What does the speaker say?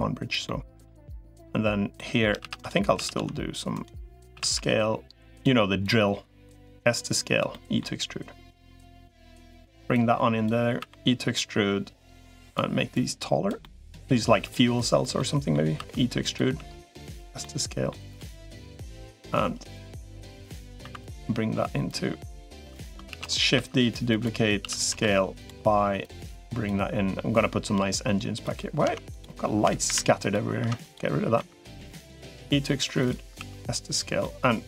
pawn bridge. So, and then here, I think I'll still do some scale, you know, the drill, S to scale, E to extrude. Bring that on in there, E to extrude, and make these taller. These like fuel cells or something maybe. E to extrude, S to scale. And bring that into Shift D to duplicate, scale by, bring that in. I'm gonna put some nice engines back here. Why? I've got lights scattered everywhere. Get rid of that. E to extrude, S to scale, and